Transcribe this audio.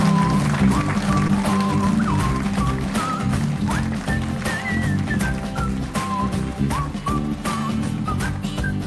(no speech)